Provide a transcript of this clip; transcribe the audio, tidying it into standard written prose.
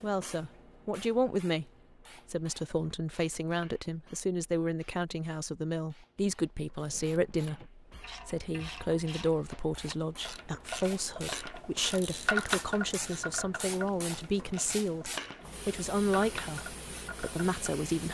"Well, sir, what do you want with me?" said Mr. Thornton, facing round at him as soon as they were in the counting-house of the mill. "These good people I see are at dinner," said he, closing the door of the porter's lodge. That falsehood, which showed a fatal consciousness of something wrong and to be concealed. It was unlike her, but the matter was even